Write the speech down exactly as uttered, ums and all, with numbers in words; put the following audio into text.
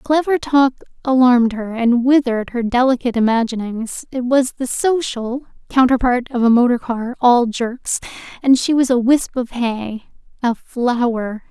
Clever talk alarmed her and withered her delicate imaginings. It was the social counterpart of a motor car, all jerks, and she was a wisp of hay, a flower